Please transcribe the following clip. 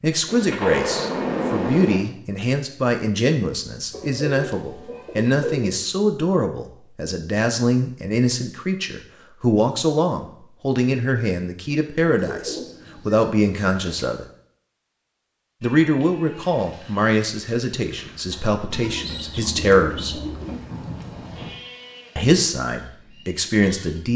Exquisite grace, for beauty enhanced by ingenuousness, is ineffable, and nothing is so adorable as a dazzling and innocent creature who walks along, holding in her hand the key to paradise, without being conscious of it. The reader will recall Marius' hesitations, his palpitations, his terrors. His side experienced a deep